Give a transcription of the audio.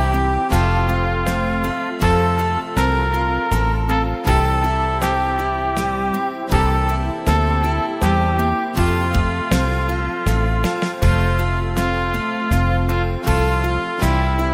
(no speech)